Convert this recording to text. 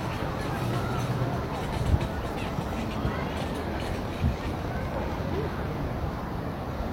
(no speech)